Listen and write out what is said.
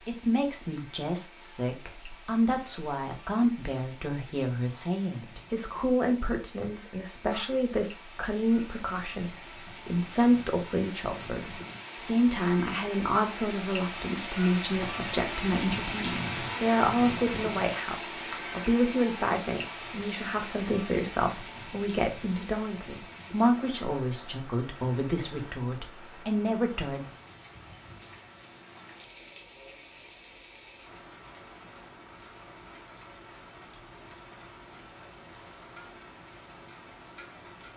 It makes me just sick, and that's why I can't bear to hear her say it. His cool impertinence, and especially this cunning precaution, incensed old Lady Chelford. At the same time, I had an odd sort of reluctance to mention the subject to my entertainers. They are all asleep in the White House. I'll be with you in 5 minutes, and you shall have something for yourself when we get into Dollington. Margaret always chuckled over this retort and never turned.